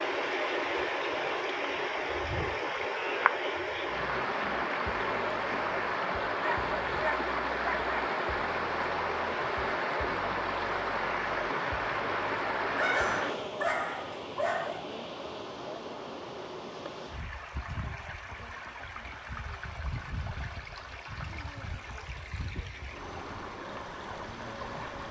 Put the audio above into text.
(no speech)